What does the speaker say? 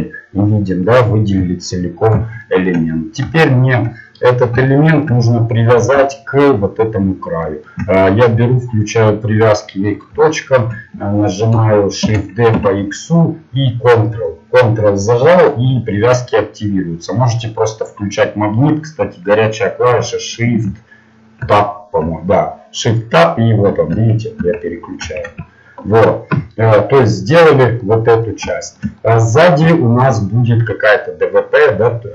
видим, да, выделили целиком элемент. Теперь мне этот элемент нужно привязать к вот этому краю. Я беру, включаю привязки к точкам, нажимаю Shift-D по X и Ctrl. Ctrl зажал, и привязки активируются. Можете просто включать магнит. Кстати, горячая клавиша Shift-Tab, по-моему. Да, Shift-Tab, и вот он, видите, я переключаю. Вот. То есть сделали вот эту часть. Сзади у нас будет какая-то ДВП, да,